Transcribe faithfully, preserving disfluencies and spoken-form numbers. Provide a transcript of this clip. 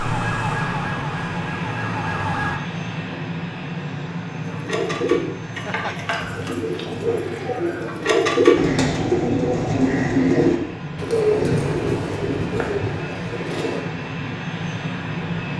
(no speech)